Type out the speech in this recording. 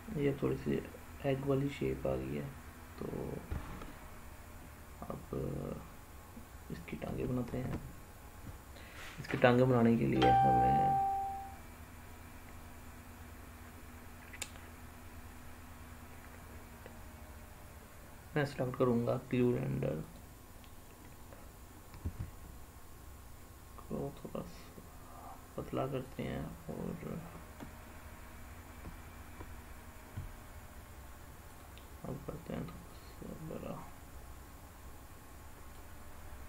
ये थोड़ी सी एग वाली शेप आ गई है। तो अब इसकी टांगे बनाते हैं। इसकी टांगे बनाने के लिए हमें मैं स्टार्ट करूँगा ग्लू रेंडर को थोड़ा पतला करते हैं और अब करते हैं थोड़ा सा बड़ा।